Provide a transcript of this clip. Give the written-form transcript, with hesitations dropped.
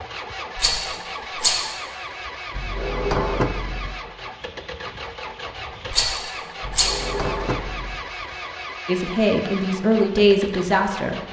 Haig in these early days of disaster